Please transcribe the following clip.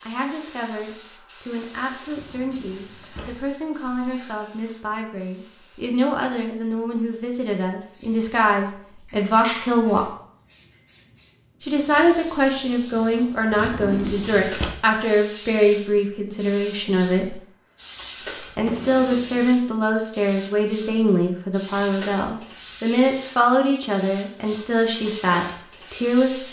I have discovered to an absolute certainty that the person calling herself Miss Bygrave is no other than the woman who visited us in disguise at Vauxhall Walk. She decided the question of going or not going to dessert after a very brief consideration of it, and still the servant below stairs waited vainly for the parlour bell. The minutes followed each other, and still she sat, tearless